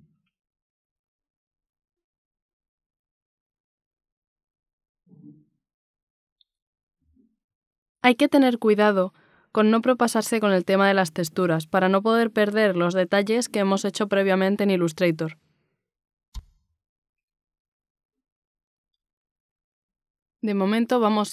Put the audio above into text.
Hay que tener cuidado con no propasarse con el tema de las texturas para no poder perder los detalles que hemos hecho previamente en Illustrator. De momento vamos